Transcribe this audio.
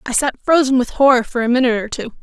I sat frozen with horror for a minute or two.